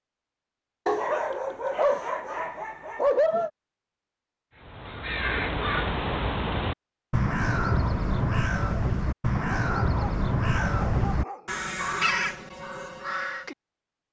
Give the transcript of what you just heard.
(no speech)